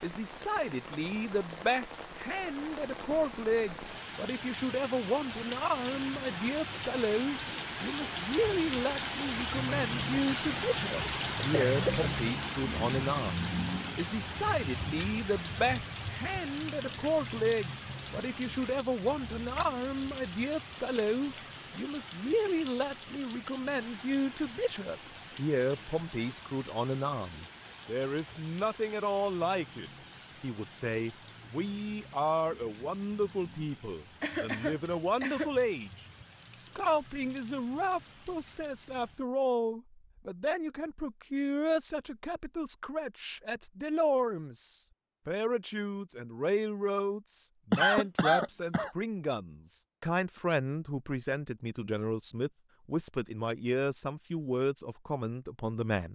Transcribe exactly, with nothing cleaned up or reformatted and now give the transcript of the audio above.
is decidedly the best hand at a cork leg. But if you should ever want an arm, my dear fellow, you must really let me recommend you to Bishop. Here Pompey's put on an arm. Is decidedly the best hand at a cork leg. But if you should ever want an arm, my dear fellow, you must really let me recommend you to Bishop. Here Pompey screwed on an arm. There is nothing at all like it, he would say. We are a wonderful people and live in a wonderful age. Scalping is a rough process after all, but then you can procure such a capital scratch at Delorme's. Parachutes and railroads, man-traps and spring guns. Kind friend who presented me to General Smith whispered in my ear some few words of comment upon the man.